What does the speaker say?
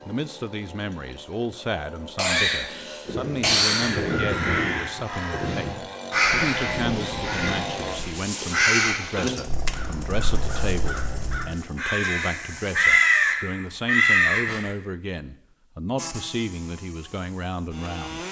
In the midst of these memories, all sad and some bitter, suddenly he remembered again that he was supping with Kate. Looking for candlestick and matches, he went from table to dresser, from dresser to table, and from table back to dresser, doing the same thing over and over again, and not perceiving that he was going round and round.